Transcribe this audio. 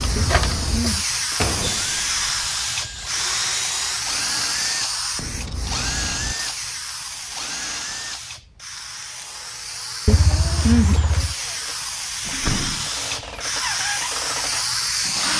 (no speech)